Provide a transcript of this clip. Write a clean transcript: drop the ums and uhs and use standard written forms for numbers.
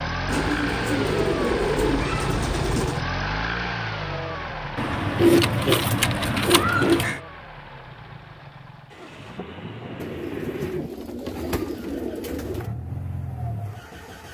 (no speech)